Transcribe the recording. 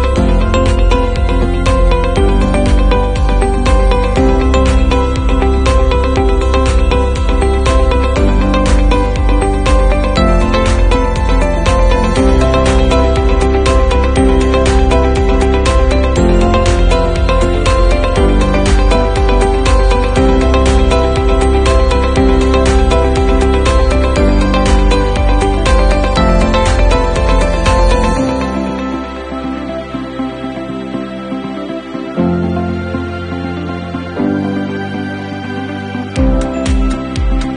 (no speech)